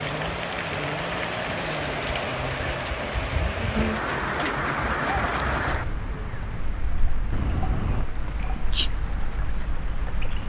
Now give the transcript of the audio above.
(no speech)